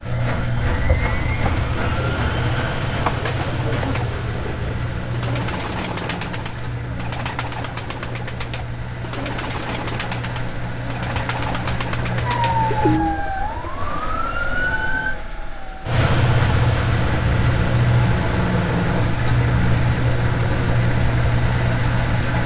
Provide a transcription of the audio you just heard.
(no speech)